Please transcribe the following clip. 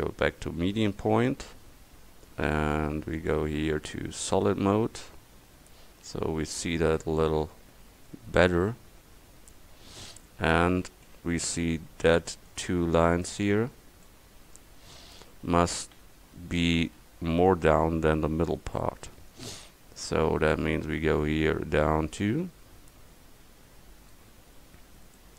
Go back to median point, and we go here to solid mode, so we see that a little better, and we see that 2 lines here must be more down than the middle part. So that means we go here down 2,